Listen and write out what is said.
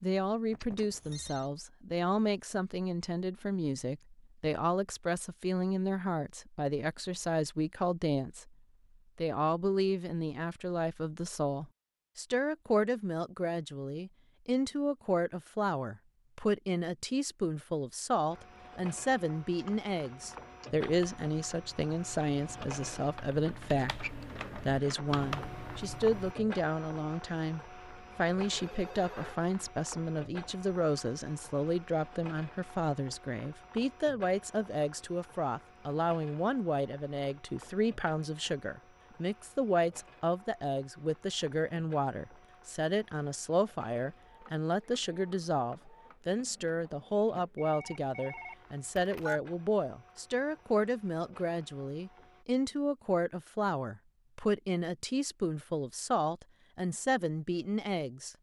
They all reproduce themselves. They all make something intended for music. They all express a feeling in their hearts by the exercise we call dance. They all believe in the afterlife of the soul. Stir a quart of milk gradually into a quart of flour. Put in a teaspoonful of salt and 7 beaten eggs. There is any such thing in science as a self-evident fact. That is 1. She stood looking down a long time. Finally, she picked up a fine specimen of each of the roses and slowly dropped them on her father's grave. Beat the whites of eggs to a froth, allowing 1 white of an egg to 3 pounds of sugar. Mix the whites of the eggs with the sugar and water. Set it on a slow fire and let the sugar dissolve. Then stir the whole up well together and set it where it will boil. Stir a quart of milk gradually into a quart of flour. Put in a teaspoonful of salt and 7 beaten eggs.